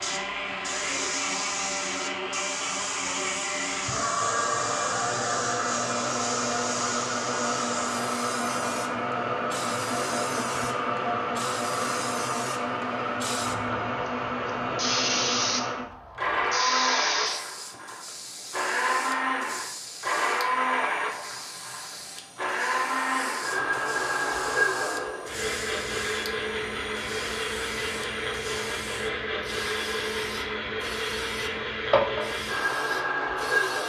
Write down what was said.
(no speech)